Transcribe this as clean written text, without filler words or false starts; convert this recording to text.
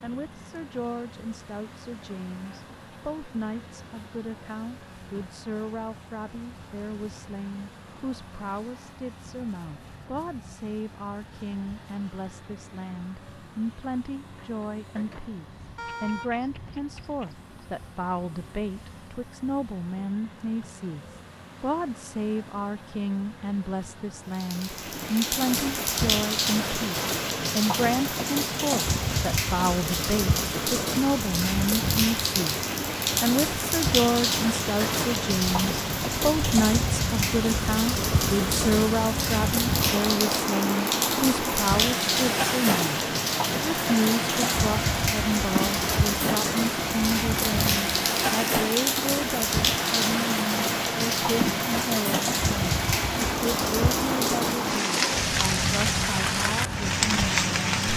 And with Sir George and stout Sir James, both knights of good account, good Sir Ralph Raby there was slain, whose prowess did surmount. God save our King, and bless this land in plenty, joy, and peace, and grant henceforth that foul debate twixt noble men may cease. God save our King, and bless this land in plenty, joy, and peace, and grant henceforth that foul debate twixt noble men may cease. And with Sir George and stout Sir James, both knights of good account, good Sir Ralph Raby there was slain, whose prowess did surmount. This news was brought to Edinburgh, where Scotland's King was there, that brave Will Douglas of England was good and heroic strength. With good Will Douglas, I trust I have within my mind